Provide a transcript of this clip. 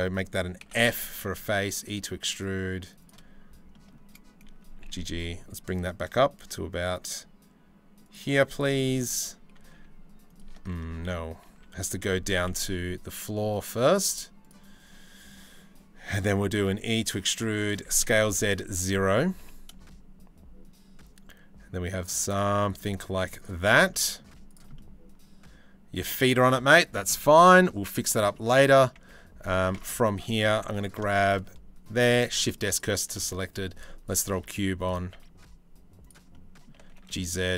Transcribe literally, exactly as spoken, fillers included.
So make that an F for a face, E to extrude. G G. Let's bring that back up to about here, please. Mm, no. Has to go down to the floor first. And then we'll do an E to extrude, scale Z zero. And then we have something like that. Your feet are on it, mate. That's fine. We'll fix that up later. Um, from here, I'm going to grab there, Shift S, cursor to selected. Let's throw a cube on. G Z.